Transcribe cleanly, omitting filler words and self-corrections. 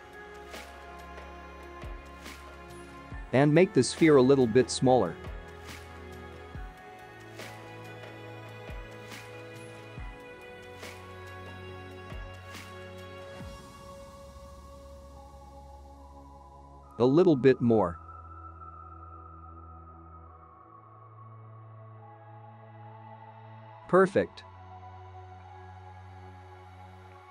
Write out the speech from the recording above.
And make the sphere a little bit smaller. A little bit more. Perfect.